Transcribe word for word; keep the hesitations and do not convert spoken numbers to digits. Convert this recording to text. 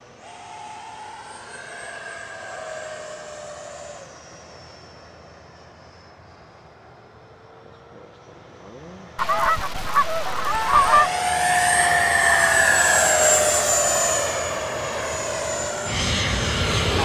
(no speech)